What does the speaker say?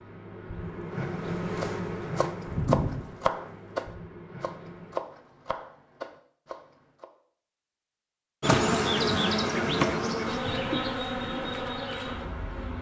(no speech)